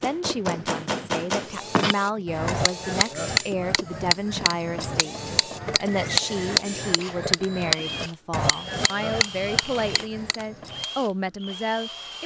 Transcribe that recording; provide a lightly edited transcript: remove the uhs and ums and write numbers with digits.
Then she went on to say that Captain Malyoe was the next heir to the Devonshire estate, and that she and he were to be married in the fall. Smiled very politely and said, "Oh, mademoiselle,